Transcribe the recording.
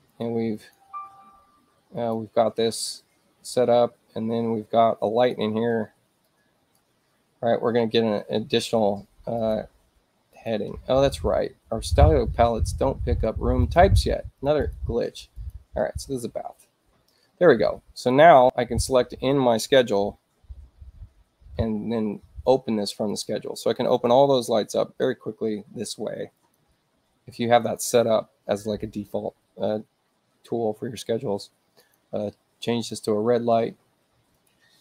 and we've got this set up, and then we've got a light in here. All right, we're going to get an additional heading. Oh, that's right. Our stylo palettes don't pick up room types yet. Another glitch. All right, so this is a bath. There we go. So now I can select in my schedule and then open this from the schedule. So I can open all those lights up very quickly this way. If you have that set up as like a default tool for your schedules, change this to a red light.